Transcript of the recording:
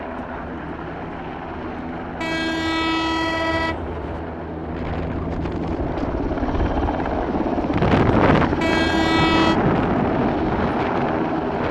(no speech)